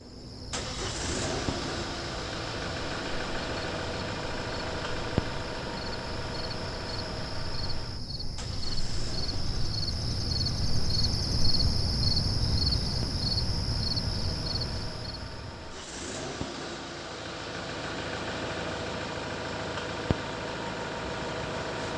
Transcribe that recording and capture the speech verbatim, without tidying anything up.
(no speech)